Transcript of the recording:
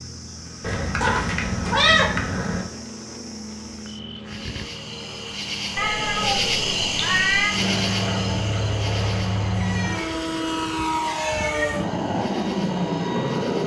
(no speech)